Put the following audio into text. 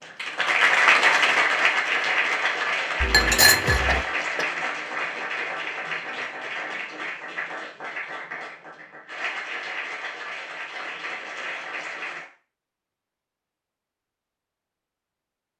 (no speech)